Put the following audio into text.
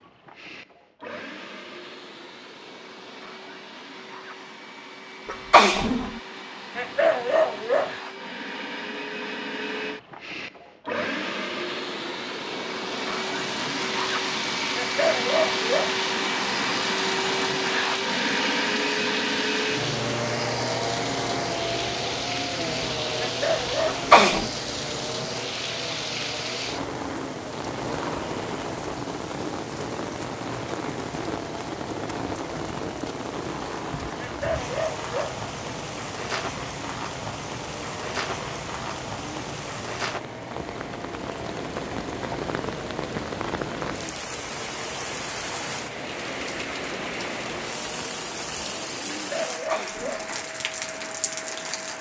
(no speech)